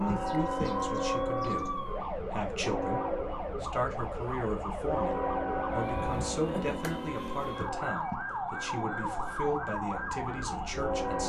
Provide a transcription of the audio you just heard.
Only 3 things which she could do: have children, start her career of reforming, or become so definitely a part of the town that she would be fulfilled by the activities of church and